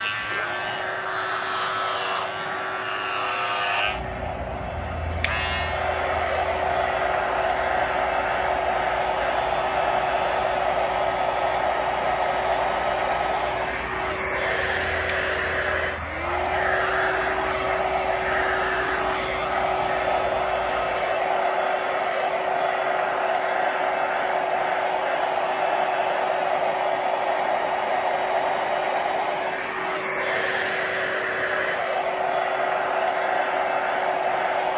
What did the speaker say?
(no speech)